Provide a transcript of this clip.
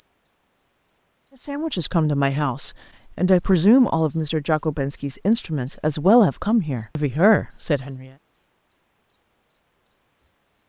The sandwiches come to my house, and I presume all of Mr. Jakobensky's instruments as well have come here. "With her," said Henriette.